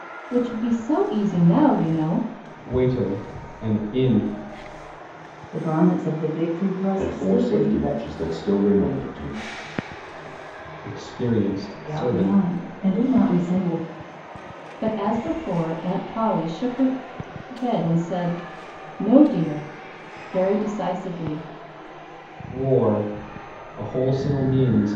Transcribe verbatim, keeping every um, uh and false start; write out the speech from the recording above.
Which would be so easy now, you know. Waiter and in. The garments of the victory process. And four safety matches that still remain to do. Experienced servant. Young, and do not resemble. But as before, Aunt Polly shook her head and said, "No, dear," very decisively. War, a wholesale means